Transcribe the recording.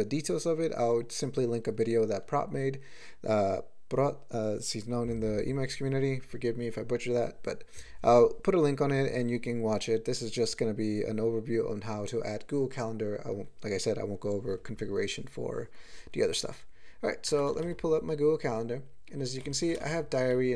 the details of it, I'll simply link a video that Prot made. Prot, he's known in the Emacs community. Forgive me if I butcher that, but I'll put a link on it and you can watch it. This is just going to be an overview on how to add Google Calendar. Like I said, I won't go over configuration for the other stuff. All right, so let me pull up my Google Calendar, and as you can see, I have diary